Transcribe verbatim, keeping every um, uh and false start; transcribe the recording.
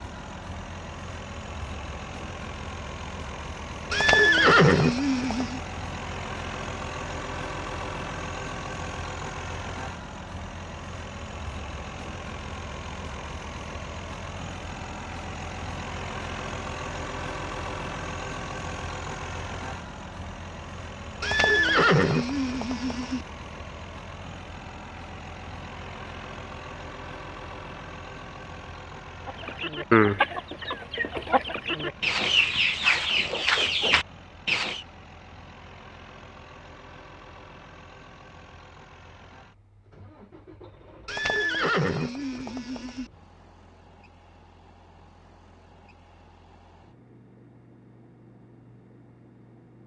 Hmm.